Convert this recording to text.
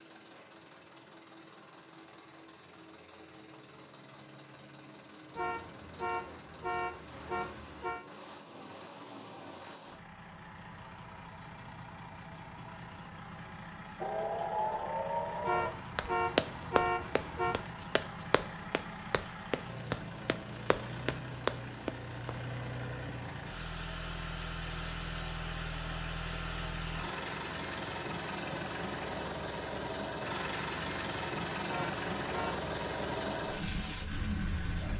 (no speech)